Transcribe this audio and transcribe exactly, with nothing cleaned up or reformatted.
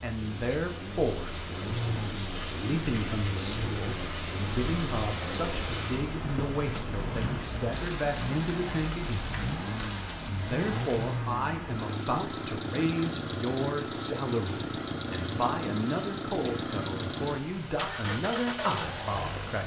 And therefore leaping from his stool, and giving Bob such a dig in the waistcoat that he staggered back into the tank again, "Therefore I am about to raise your salary, and buy another coal scuttle before you dot another I, Bob!" cried